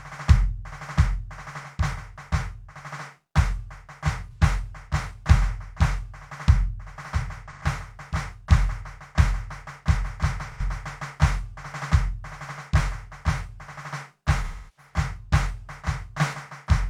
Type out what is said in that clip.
(no speech)